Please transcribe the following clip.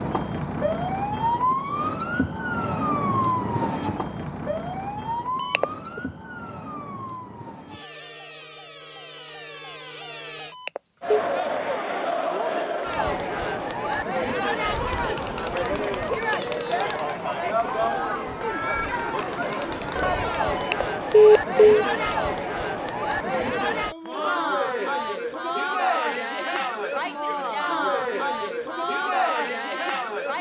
(no speech)